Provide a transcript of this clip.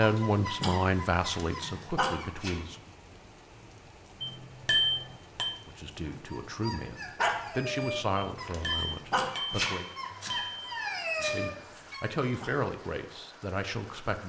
And one's mind vacillates so quickly between which is due to a true man. Then she was silent for a moment. But wait. I tell you fairly, Grace, that I shall expect